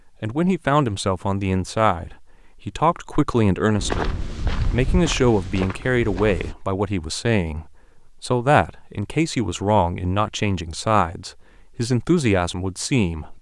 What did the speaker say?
and when he found himself on the inside, he talked quickly and earnestly, making a show of being carried away by what he was saying, so that, in case he was wrong in not changing sides, his enthusiasm would seem